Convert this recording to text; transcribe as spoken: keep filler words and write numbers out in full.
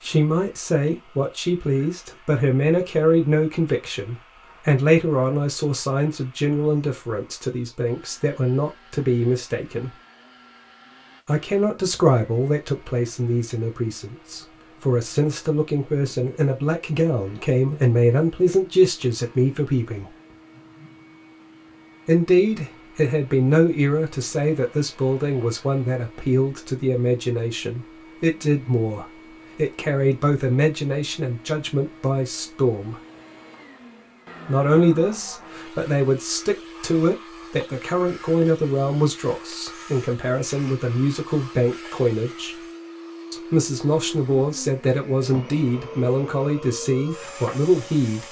She might say what she pleased, but her manner carried no conviction, and later on I saw signs of general indifference to these Binks that were not to be mistaken. I cannot describe all that took place in these inner precincts, for a sinister-looking person in a black gown came and made unpleasant gestures at me for peeping. Indeed, it had been no error to say that this building was one that appealed to the imagination. It did more. It carried both imagination and judgment by storm. Not only this, but they would stick to it that the current coin of the realm was dross, in comparison with the musical bank coinage. Missus Nosnibor said that it was indeed melancholy to see what little heed